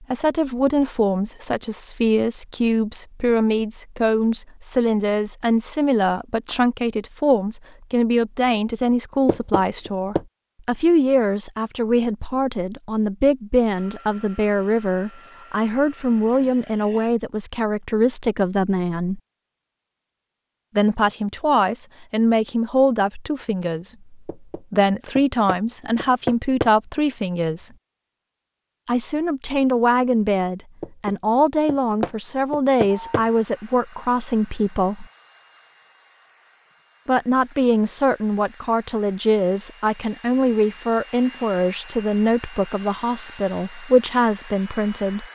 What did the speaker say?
A set of wooden forms such as spheres, cubes, pyramids, cones, cylinders, and similar but truncated forms can be obtained at any school supply store. A few years after we had parted on the Big Bend of the Bear River, I heard from William in a way that was characteristic of the man. Then pat him twice and make him hold up 2 fingers. Then 3 times and have him put up 3 fingers. I soon obtained a wagon bed, and all day long for several days I was at work crossing people. But not being certain what cartilage is, I can only refer inquirers to the notebook of the hospital, which has been printed.